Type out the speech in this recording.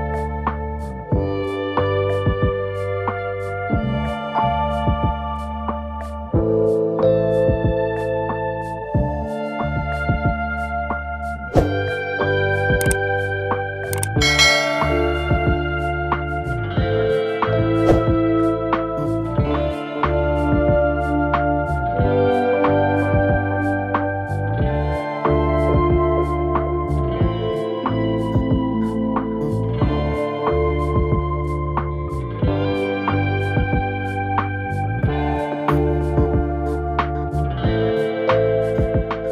(no speech)